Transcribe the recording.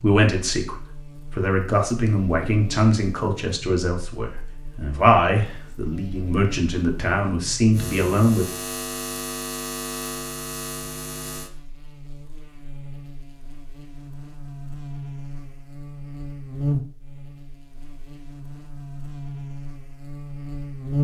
We went in secret, for there were gossiping and wagging tongues in Colchester as elsewhere, and if I, the leading merchant in the town, was seen to be alone with...